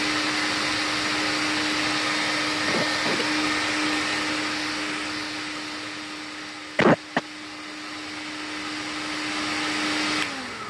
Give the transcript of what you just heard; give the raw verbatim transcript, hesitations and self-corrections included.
(no speech)